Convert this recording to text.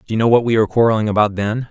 Do you know what we were quarreling about then?